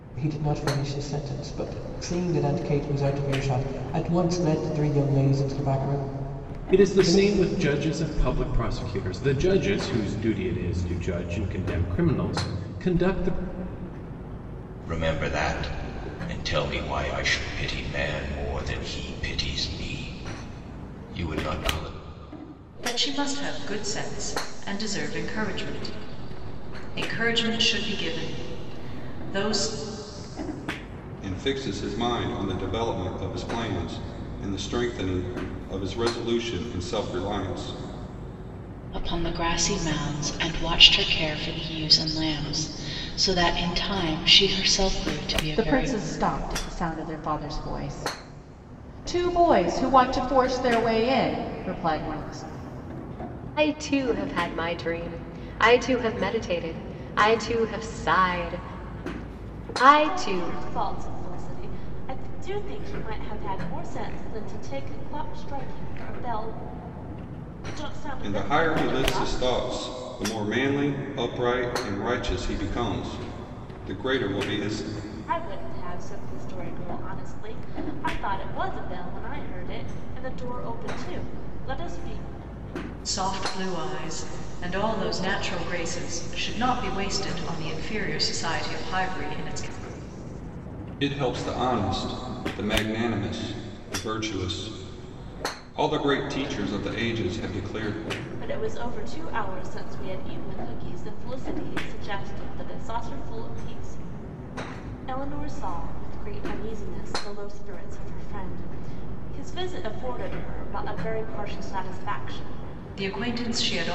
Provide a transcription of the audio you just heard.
He did not finish his sentence, but seeing that Aunt Kate was out of earshot, at once led the 3 young ladies into the back room. It is the same with judges and public prosecutors. The judges, whose duty it is to judge and condemn criminals, conduct the... Remember that, and tell me why I should pity man more than he pities me. You would not call it... That she must have good sense and deserve encouragement. Encouragement should be given. Those... And fixes his mind on the development of his plans and the strengthening of his resolution and self-reliance. Upon the grassy mounds, and watched her care for the ewes and lambs, so that in time she herself grew to be a very... The princes stopped at the sound of their father's voice. 2 boys who want to force their way in, replied one of the sons. I too have had my dream. I too have meditated. I too have sighed. I too... Faults of Felicity. I do think you might have had more sense than to take a clock striking or a bell. And the higher he lifts his thoughts, the more manly, upright, and righteous he becomes. The greater will be his... I wouldn't have, said the story girl honestly. I thought it was a bell when I heard it, and the door opened too. Let us be... Soft blue eyes, and all those natural graces, should not be wasted on the inferior society of Highbury in its... It helps the honest, the magnanimous, the virtuous. All the great teachers of the ages have declared. But it was over 2 hours since we had eaten the cookies, and Felicity suggested that a saucer full of peas. Eleanor saw, with great uneasiness, the low spirits of her friend. His visit afforded her but a very partial satisfaction. The acquaintance she had